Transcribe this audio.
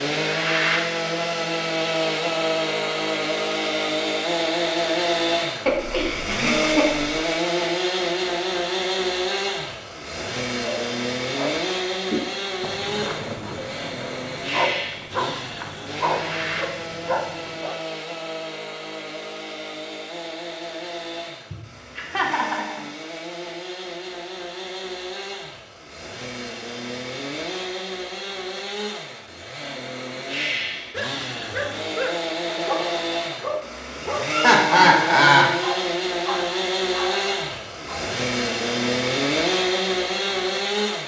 (no speech)